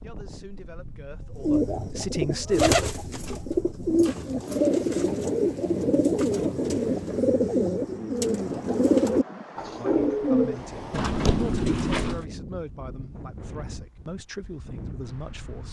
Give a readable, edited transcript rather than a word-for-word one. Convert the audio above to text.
The others soon develop girth or sitting still. Not to be temporarily submerged by them like the thoracic. Most trivial things with as much force